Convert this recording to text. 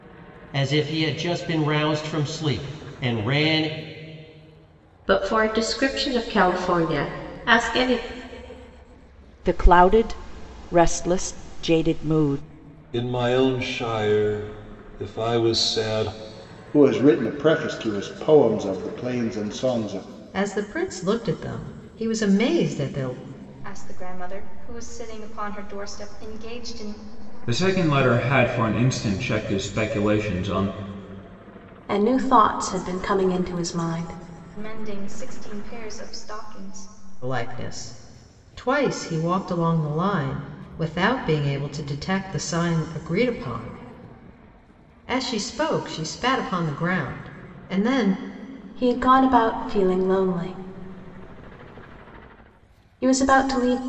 as if he had just been roused from sleep, and ran. But for a description of California, ask any. The clouded, restless, jaded mood. In my own shire, if I was sad. Who has written a preface to his poems of the plains and songs of. As the prince looked at them, he was amazed at their. Asked the grandmother, who was sitting upon her doorstep, engaged in. The second letter had for an instant checked his speculations on. And new thoughts had been coming into his mind. Mending 16 pairs of stockings. Likeness. Twice he walked along the line without being able to detect the sign agreed upon. As she spoke, she spat upon the ground, and then he had gone about feeling lonely. He was about to leave